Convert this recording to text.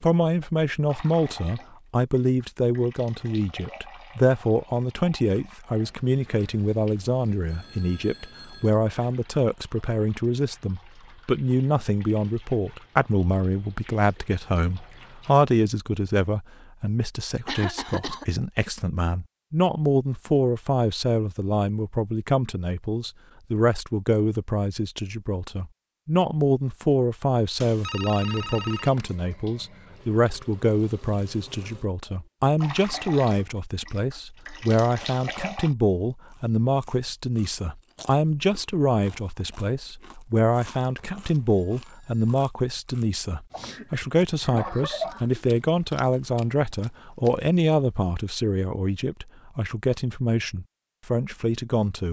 From my information off Malta, I believed they were gone to Egypt. Therefore, on the 28th, I was communicating with Alexandria in Egypt, where I found the Turks preparing to resist them, but knew nothing beyond report. Admiral Murray will be glad to get home. Hardy is as good as ever, and Mr. Secretary Scott is an excellent man. Not more than 4 or 5 sail of the line will probably come to Naples. The rest will go with the prizes to Gibraltar. Not more than 4 or 5 sail of the line will probably come to Naples. The rest will go with the prizes to Gibraltar. I am just arrived off this place, where I found Captain Ball and the Marquis de Niza. I am just arrived off this place, where I found Captain Ball and the Marquis de Niza. I shall go to Cyprus, and if they are gone to Alexandretta or any other part of Syria or Egypt, I shall get information. French fleet are gone to.